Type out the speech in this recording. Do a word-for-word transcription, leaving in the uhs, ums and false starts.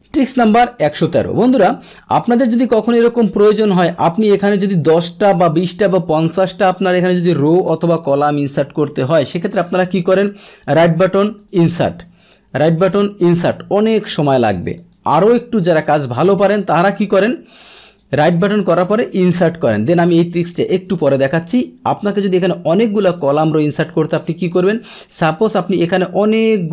Tricks number একশো তেরো। বন্ধুরা আপনাদের যদি কখনো এরকম প্রয়োজন হয়, আপনি এখানে যদি দশটা বা বিশটা বা পঞ্চাশটা আপনার এখানে যদি রো অথবা কলাম ইনসার্ট করতে হয়, সেক্ষেত্রে আপনারা কি করেন, right button insert, right button insert অনেক সময় লাগবে। আরও একটু যারা কাজ ভালো পারেন তারা কি করেন, রাইট বাটন করার পরে ইনসার্ট করেন। দেন আমি এই ট্রিক্সটা একটু পরে দেখাচ্ছি। আপনাকে যদি এখানে অনেকগুলো কলাম রো ইনসার্ট করতে আপনি কি করবেন, সাপোজ আপনি এখানে অনেক